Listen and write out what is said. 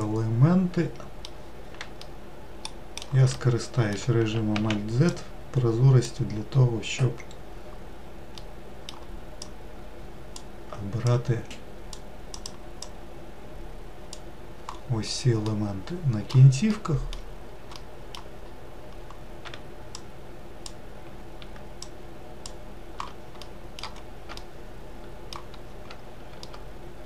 елементи. Я скористаюсь режимом Alt-Z прозорості для того, щоб обрати ось ці елементи на кінцівках.